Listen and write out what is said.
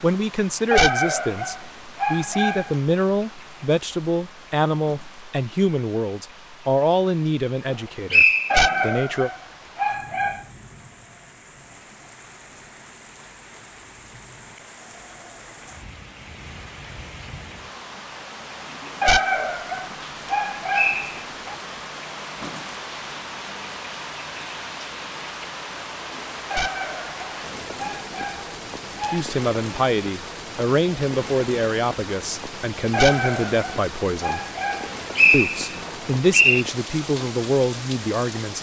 When we consider existence, we see that the mineral, vegetable, animal, and human worlds are all in need of an educator. The nature of accused him of impiety, arraigned him before the Areopagus, and condemned him to death by poison. Proofs. In this age, the peoples of the world need the arguments